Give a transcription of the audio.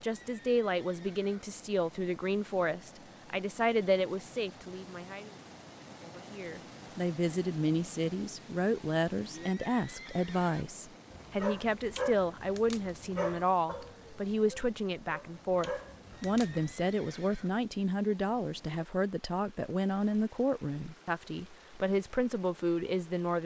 Just as daylight was beginning to steal through the green forest, I decided that it was safe to leave my hiding place over here. They visited many cities, wrote letters, and asked advice. Had he kept it still, I wouldn't have seen him at all, but he was twitching it back and forth. One of them said it was worth $1,900 to have heard the talk that went on in the courtroom. Tufty, but his principal food is the northern